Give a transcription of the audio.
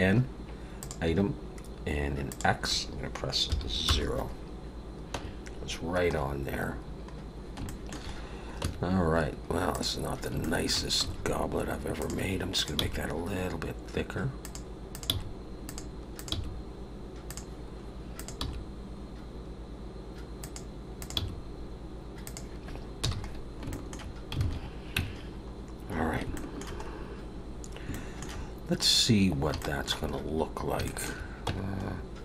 N, item, and in X, I'm going to press 0. It's right on there. All right, well, this is not the nicest goblet I've ever made. I'm just going to make that a little bit thicker. All right. Let's see what that's going to look like.